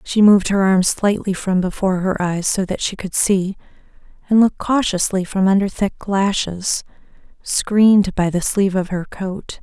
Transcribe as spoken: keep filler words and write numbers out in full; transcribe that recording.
She moved her arms slightly from before her eyes so that she could see, and looked cautiously from under thick lashes, screened by the sleeve of her coat.